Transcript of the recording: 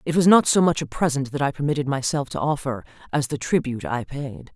It was not so much a present that I permitted myself to offer as the tribute I paid.